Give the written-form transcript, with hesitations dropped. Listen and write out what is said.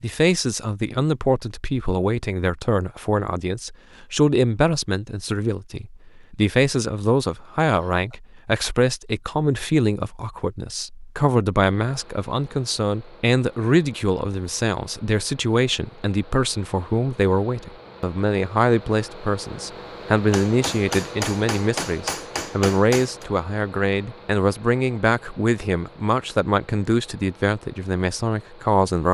The faces of the unimportant people awaiting their turn for an audience showed embarrassment and servility. The faces of those of higher rank expressed a common feeling of awkwardness. Covered by a mask of unconcern and ridicule of themselves, their situation, and the person for whom they were waiting. Of many highly placed persons had been initiated into many mysteries, had been raised to a higher grade, and was bringing back with him much that might conduce to the advantage of the Masonic cause and